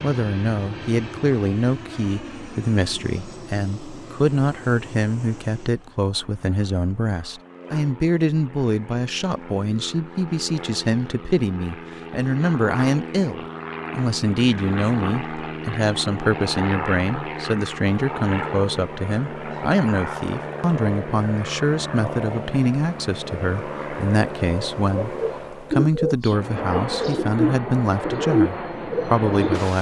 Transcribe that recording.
Whether or no, he had clearly no key to the mystery, and could not hurt him who kept it close within his own breast. I am bearded and bullied by a shop boy, and she beseeches him to pity me, and remember I am ill. Unless indeed you know me, and have some purpose in your brain, said the stranger, coming close up to him. I am no thief, pondering upon the surest method of obtaining access to her. In that case, when, coming to the door of the house, he found it had been left ajar, probably by the